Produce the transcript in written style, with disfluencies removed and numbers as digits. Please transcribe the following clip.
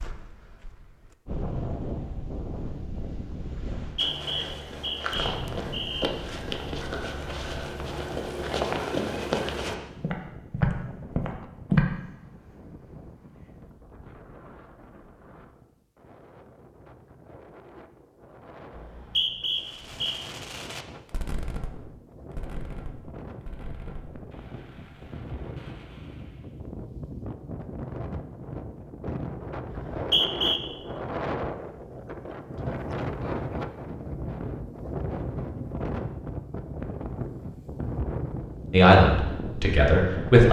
The island, together with